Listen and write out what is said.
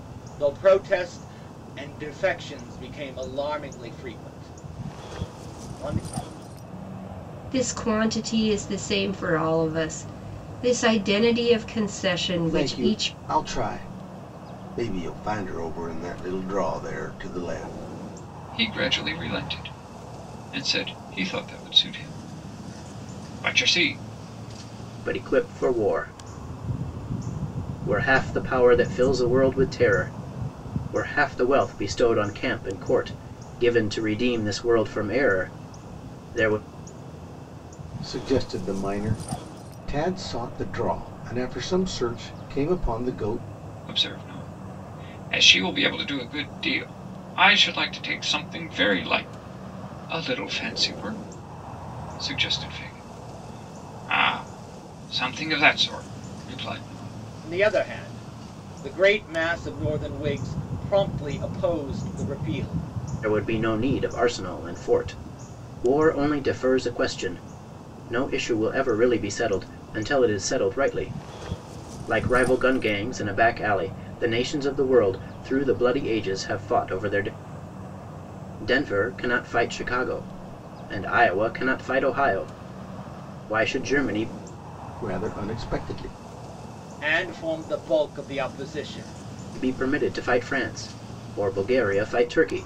though protests and defections became alarmingly frequent. This quantity is the same for all of us. This identity of concession which each... I'll try. Maybe you'll find her over in that little draw there to the left. He gradually relented, and said he thought that would suit him. But you see. But equipped for war. We're half the power that fills the world with terror. We're half the wealth bestowed on camp and court, given to redeem this world from error. There would... suggested the miner. Tad sought the draw, and after some search, came upon the goat. Observed Noah. As she will be able to do a good deal, I should like to take something very light. A little fancy work, suggested Fagin. Ah, something of that sort, replied Noah. On the other hand, the great mass of Northern Whigs promptly opposed the repeal. There would be no need of arsenal and fort. War only defers a question. No issue will ever really be settled until it is settled rightly. Like rival gun gangs in a back alley, the nations of the world, through the bloody ages, have fought over their... Denver cannot fight Chicago, and Iowa cannot fight Ohio. Why should Germany... rather unexpectedly. And formed the bulk of the opposition. Be permitted to fight France, or Bulgaria fight Turkey.